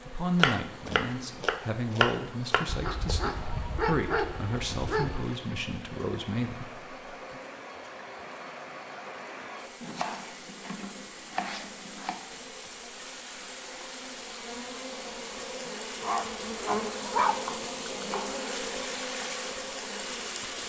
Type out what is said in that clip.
Upon the night when Nancy, having lulled Mr. Sikes to sleep, hurried on her self-imposed mission to Rose Maylie.